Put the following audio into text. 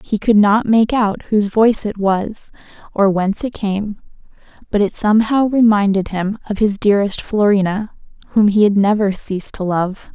He could not make out whose voice it was, or whence it came, but it somehow reminded him of his dearest Florina, whom he had never ceased to love.